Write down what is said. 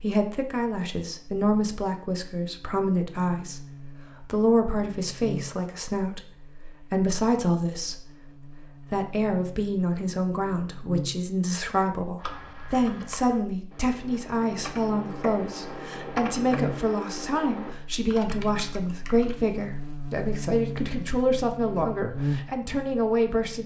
He had thick eyelashes, enormous black whiskers, prominent eyes, the lower part of his face like a snout, and besides all this, that air of being on his own ground which is indescribable. Then suddenly Tephany's eyes fell on the clothes, and to make up for lost time she began to wash them with great vigor. Then, excited, could control herself no longer, and turning away burst